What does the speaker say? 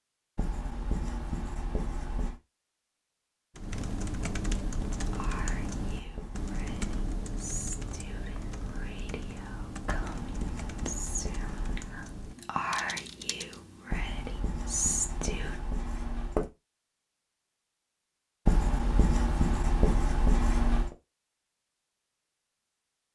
(no speech)